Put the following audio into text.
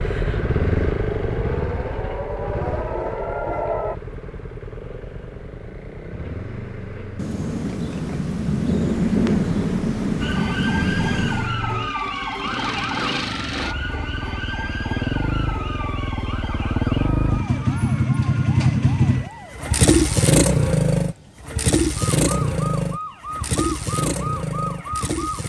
(no speech)